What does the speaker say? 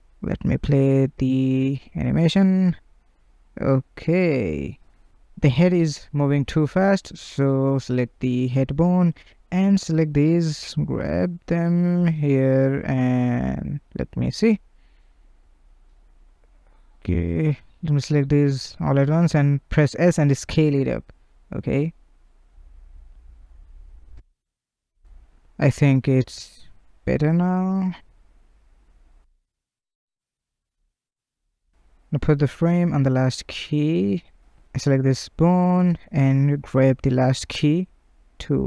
Let me play the animation. Okay, the head is moving too fast, so select the head bone and select these, grab them here, and let me see. Okay, let me select these all at once and press S and scale it up. Okay, I think it's better now. Now put the frame on the last key. I select this bone and grab the last key to